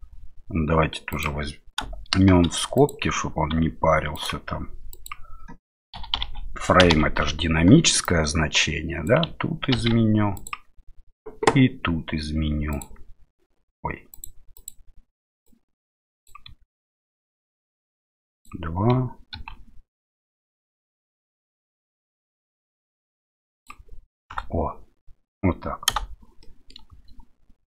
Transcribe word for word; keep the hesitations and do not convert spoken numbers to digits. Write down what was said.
Давайте тоже возьмем в скобки, чтобы он не парился там. Frame — это же динамическое значение, да? Тут изменю. И тут изменю. Ой. Два. О, вот так.